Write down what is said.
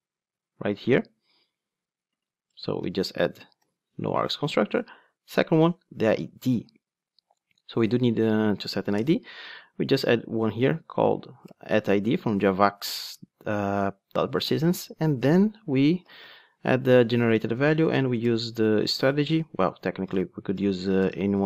right here. So we just add no args constructor. Second one, the ID. So we do need to set an ID. We just add one here called @id from javax.persistence, and then we add the generated value, and we use the strategy. Well, technically we could use any one